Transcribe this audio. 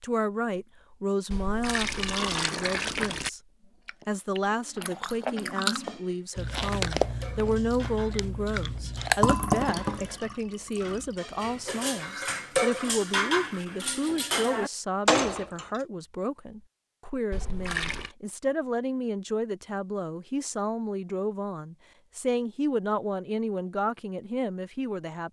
To our right rose mile after mile of red cliffs. As the last of the quaking asp leaves have fallen, there were no golden groves. I looked back, expecting to see Elizabeth all smiles, but if you will believe me, the foolish girl was sobbing as if her heart was broken. Queerest man. Instead of letting me enjoy the tableau, he solemnly drove on, saying he would not want anyone gawking at him if he were the happy